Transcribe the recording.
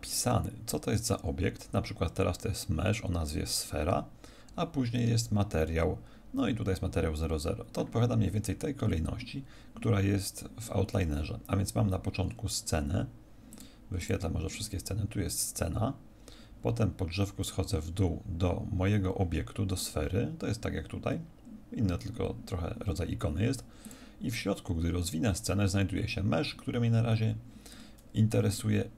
pisany. Co to jest za obiekt? Na przykład teraz to jest mesh o nazwie sfera, a później jest materiał, no i tutaj jest materiał 00. To odpowiada mniej więcej tej kolejności, która jest w outlinerze. A więc mam na początku scenę, wyświetlę może wszystkie sceny, tu jest scena, potem po drzewku schodzę w dół do mojego obiektu, do sfery, to jest tak jak tutaj, inny tylko trochę rodzaj ikony jest, i w środku, gdy rozwinę scenę, znajduje się mesh, który mnie na razie interesuje,